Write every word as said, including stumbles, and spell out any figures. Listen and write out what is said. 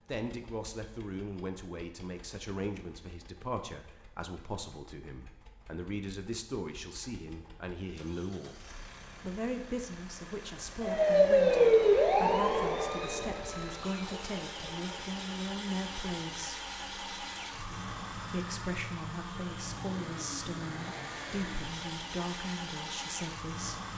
Then Dick Ross left the room and went away to make such arrangements for his departure as were possible to him, and the readers of this story shall see him and hear him no more. The very business of which a sport and winter had reference to the steps he was going to take to make them learn their place. The expression on her face always stern, deepened into dark anger as she said this.